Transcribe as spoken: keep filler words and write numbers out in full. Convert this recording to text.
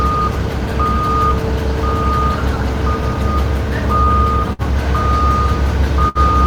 (no speech)